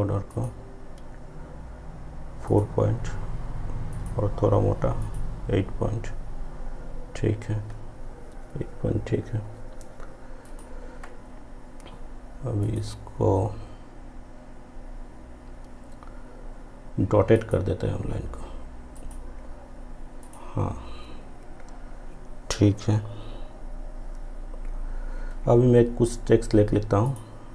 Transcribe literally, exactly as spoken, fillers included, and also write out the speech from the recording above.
Border को four point और थोड़ा मोटा एट पॉइंट, ठीक है, एट पॉइंट ठीक है। अभी इसको डॉटेड कर देते हैं हम लाइन को, हाँ ठीक है। अभी मैं कुछ टेक्स्ट लिख लेता हूँ।